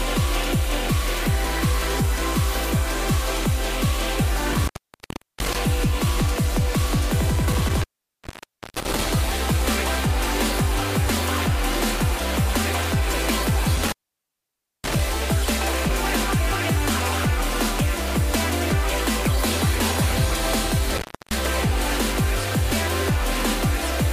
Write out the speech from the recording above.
(no speech)